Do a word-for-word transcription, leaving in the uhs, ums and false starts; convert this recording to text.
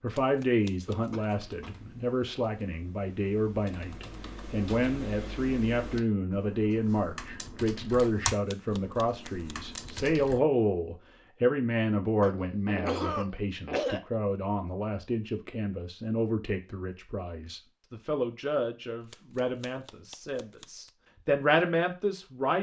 For five days the hunt lasted, never slackening by day or by night, and when, at three in the afternoon of a day in March, Drake's brother shouted from the cross trees, "Sail ho!" every man aboard went mad with impatience to crowd on the last inch of canvas and overtake the rich prize. The fellow judge of Rhadamanthus said this. Then Rhadamanthus, rising